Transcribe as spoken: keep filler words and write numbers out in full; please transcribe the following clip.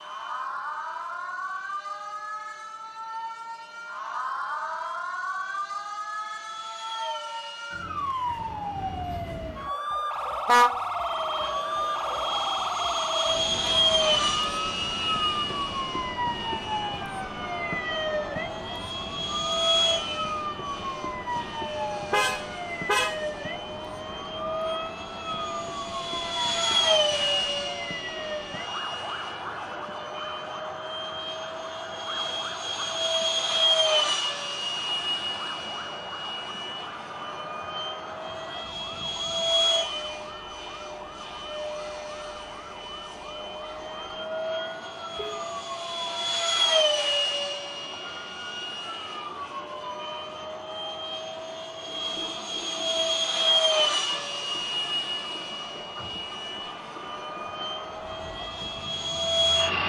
(no speech)